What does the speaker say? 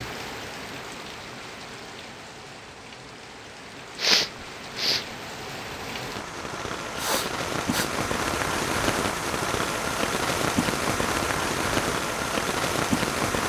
(no speech)